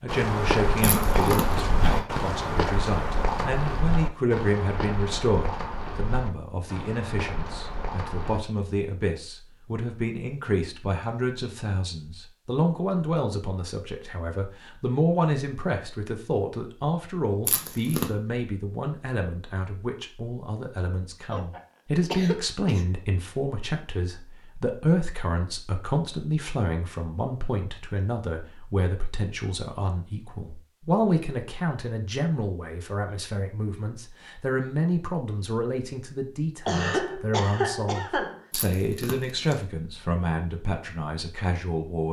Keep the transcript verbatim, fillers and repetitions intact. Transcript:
A general shaking up arose from our plot would result, and when equilibrium had been restored, the number of the inefficients at the bottom of the abyss would have been increased by hundreds of thousands. The longer one dwells upon the subject, however, the more one is impressed with the thought that, after all, the ether may be the one element out of which all other elements come. It has been explained in former chapters that earth currents are constantly flowing from one point to another where the potentials are unequal. While we can account in a general way for atmospheric movements, there are many problems relating to the details that are unsolved. Say it is an extravagance for a man to patronise a casual ward